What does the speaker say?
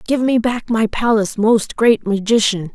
Give me back my palace, most great magician."